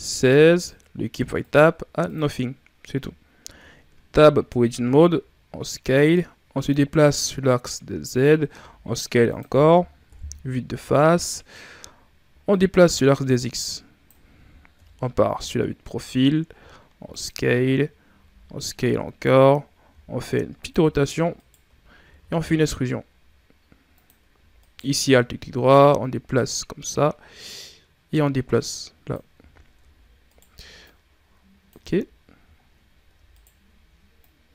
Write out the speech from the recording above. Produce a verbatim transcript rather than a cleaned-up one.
seize, l'équipe va tap à nothing, c'est tout. Tab pour Edit Mode, on scale, on se déplace sur l'axe de Z, on scale encore, vide de face, on déplace sur l'axe des X, on part sur la vue de profil, on scale, on scale encore, on fait une petite rotation et on fait une extrusion. Ici, Alt et clic droit, on déplace comme ça et on déplace là. Ok.